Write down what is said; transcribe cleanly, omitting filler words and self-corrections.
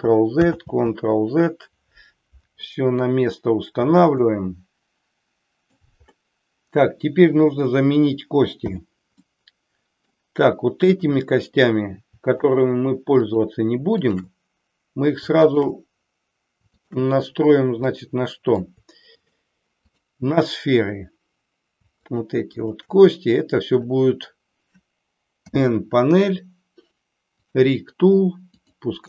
Ctrl-Z, Ctrl-Z. Все на место устанавливаем. Так, теперь нужно заменить кости. Так, вот этими костями, которыми мы пользоваться не будем, мы их сразу настроим, значит, на что? На сферы. Вот эти вот кости, это все будет N-панель, Rig Tool, пускай